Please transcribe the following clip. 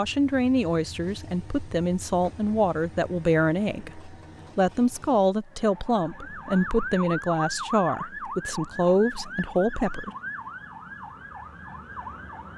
Wash and drain the oysters and put them in salt and water that will bear an egg. Let them scald till plump and put them in a glass jar with some cloves and whole pepper.